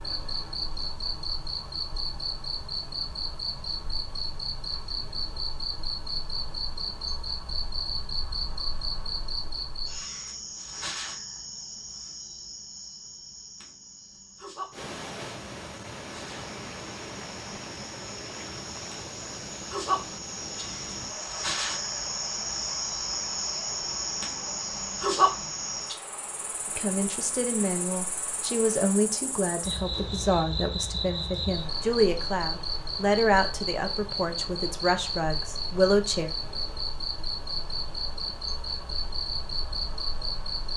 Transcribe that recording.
Become interested in Manuel, she was only too glad to help the bazaar that was to benefit him. Julia Cloud led her out to the upper porch with its rush rugs, willow chair,